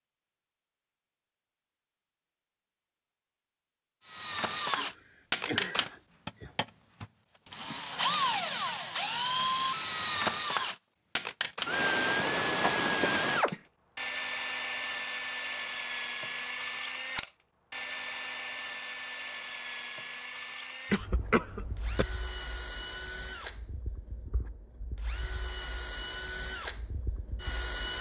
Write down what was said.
(no speech)